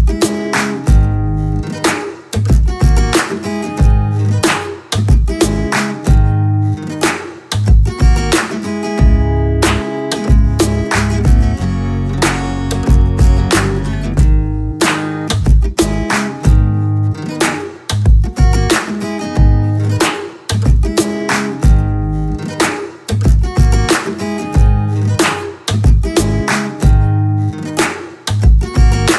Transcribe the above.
(no speech)